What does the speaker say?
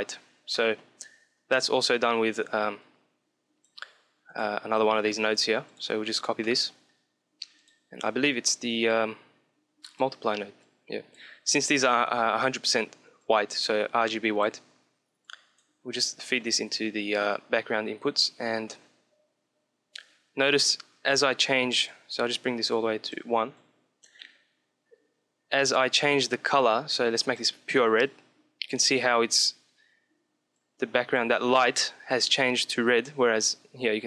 So that's also done with another one of these nodes here. So we'll just copy this, and I believe it's the multiply node. Yeah, since these are 100% white, so RGB white, we'll just feed this into the background inputs, and notice as I change, so I'll just bring this all the way to 1. As I change the color, so let's make this pure red, you can see how it's the background, that light has changed to red, whereas here you can